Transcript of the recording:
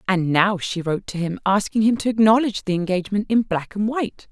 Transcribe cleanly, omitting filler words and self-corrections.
And now she wrote to him asking him to acknowledge the engagement in black and white.